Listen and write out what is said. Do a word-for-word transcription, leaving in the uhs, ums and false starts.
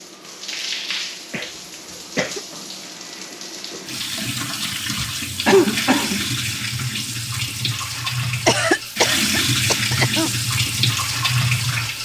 (no speech)